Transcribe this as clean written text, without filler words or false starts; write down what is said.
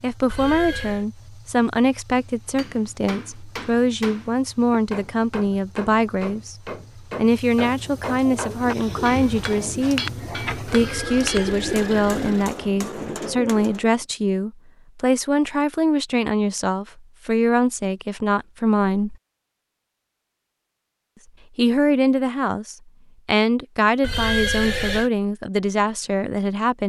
If before my return, some unexpected circumstance throws you once more into the company of the Bygraves, and if your natural kindness of heart inclines you to receive the excuses which they will, in that case, certainly address to you, place one trifling restraint on yourself, for your own sake, if not for mine." He hurried into the house, and, guided by his own forebodings of the disaster that had happened